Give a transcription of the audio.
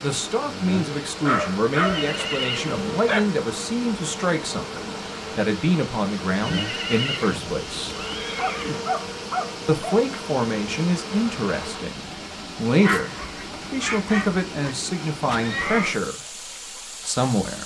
The stark means of exclusion remained the explanation of lightning that was seen to strike something that had been upon the ground in the first place. The flake formation is interesting. Later, we shall think of it as signifying pressure somewhere.